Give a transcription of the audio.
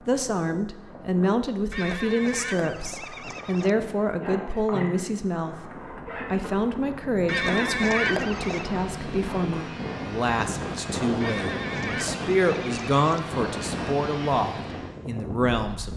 Thus armed, and mounted with my feet in the stirrups, and therefore a good pull on Missy's mouth, I found my courage once more equal to the task before me. Alas, it was too late. My spirit was gone for to sport aloft in the realms of